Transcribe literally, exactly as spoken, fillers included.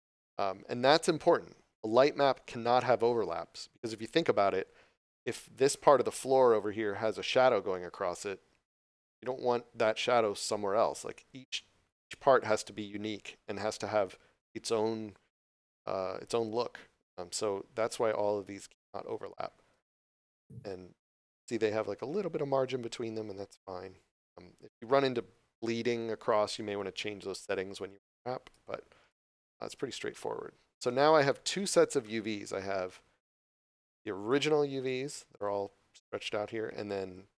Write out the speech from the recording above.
Um, and that's important. A light map cannot have overlaps, because if you think about it, if this part of the floor over here has a shadow going across it, you don't want that shadow somewhere else. Like each, each part has to be unique and has to have its own uh, its own look. Um, so that's why all of these cannot overlap. And see, they have like a little bit of margin between them, and that's fine. Um, if you run into bleeding across, you may want to change those settings when you map, but that's pretty straightforward. So now I have two sets of U Vs. I have the original U Vs that are all stretched out here, and then